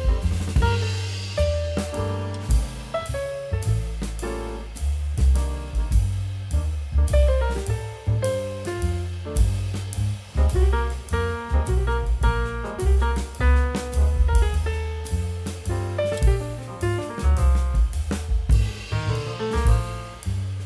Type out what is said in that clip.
(no speech)